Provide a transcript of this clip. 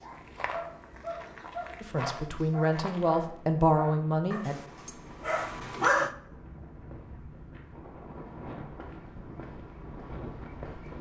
Difference between renting wealth and borrowing money and